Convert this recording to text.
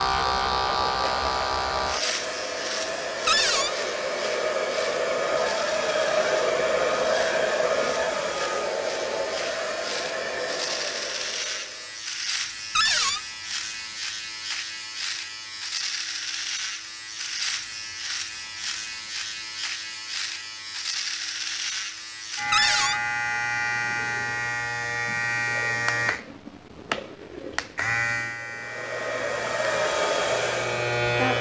(no speech)